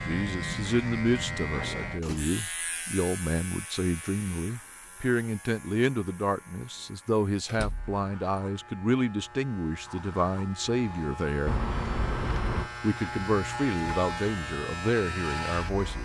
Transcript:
Jesus is in the midst of us, I tell you, the old man would say dreamily, peering intently into the darkness as though his half-blind eyes could really distinguish the divine Savior there. We could converse freely without danger of their hearing our voices.